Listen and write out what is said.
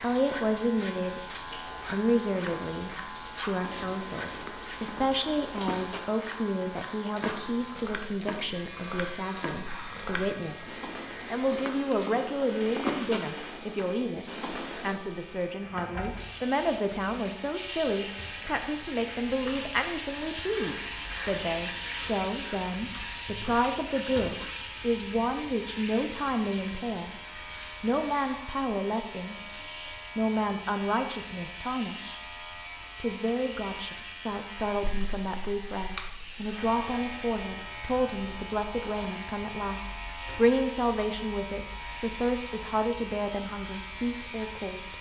Eliot was admitted unreservedly to Elsa's, especially as Oakes knew that he held the keys to the conviction of the assassin, the witness. "And we'll give you a regular New England dinner, if you'll eat it," answered the surgeon heartily. "The men of the town are so silly that we can make them believe anything we choose," said they. "So, then, the prize of the good is one which no time may impair, no man's power lessen, no man's unrighteousness tarnish." "'Tis very Gottschalk," startled him from that brief rest, and a drop on his forehead told him that the blessed rain had come at last, bringing salvation with it, for thirst is harder to bear than hunger, heat or cold.